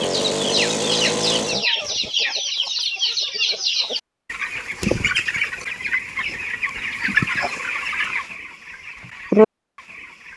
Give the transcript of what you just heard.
(no speech)